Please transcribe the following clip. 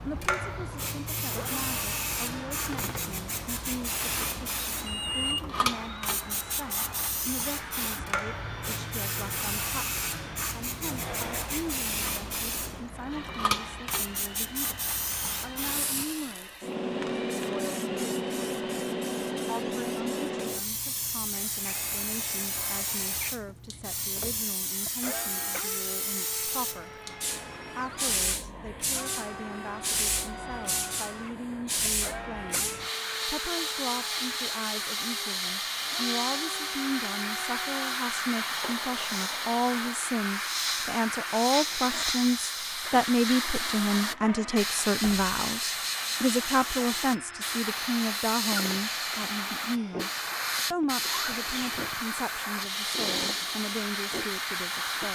No principle system for magic, a real connection continues to persist between food and man has been spent in the vacuum state which he has left untouched, and hence by injuring the vessels can simultaneously injure the eater. I will now enumerate offering on each of them such comments and explanations as may serve to set the original intention of the rule in its proper. Afterwards, they purified the ambassadors themselves by leading them through the flames. Pepper is dropped into the eyes of each of them, and while this is being done, the sufferer has to make a confession of all his sins, to answer all questions that may be put to him, and to take certain vows. It is a capital offense to see the king of Dahomey at his meal. So much for the penitent conceptions of the soul and the dangerous spiritual display.